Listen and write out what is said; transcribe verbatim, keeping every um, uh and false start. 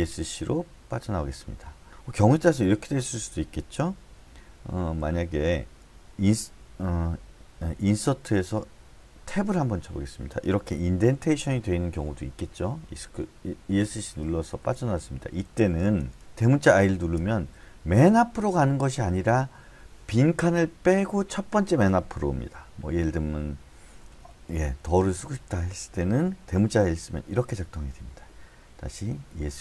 이에스씨로 빠져나오겠습니다. 경우에 따라서 이렇게 됐을 수도 있겠죠. 어, 만약에 인스, 어, 인서트에서 탭을 한번 쳐보겠습니다. 이렇게 인덴테이션이 되어 있는 경우도 있겠죠. 이에스씨 눌러서 빠져나왔습니다. 이때는 대문자 I를 누르면 맨 앞으로 가는 것이 아니라 빈칸을 빼고 첫 번째 맨 앞으로 옵니다. 뭐 예를 들면 예, 더를 쓰고 싶다 했을 때는 대문자 I를 쓰면 이렇게 작동이 됩니다. 다시 이에스씨